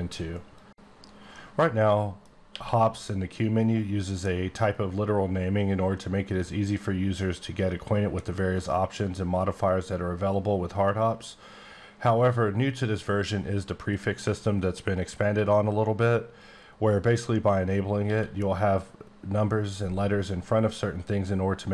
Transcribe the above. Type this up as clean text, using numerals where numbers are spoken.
into. Right now, hops in the Q menu uses a type of literal naming in order to make it as easy for users to get acquainted with the various options and modifiers that are available with hard hops. However, new to this version is the prefix system that's been expanded on a little bit, where basically by enabling it, you'll have numbers and letters in front of certain things in order to